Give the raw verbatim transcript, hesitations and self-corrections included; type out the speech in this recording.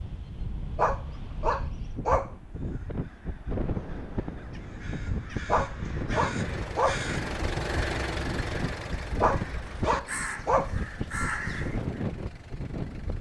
(no speech)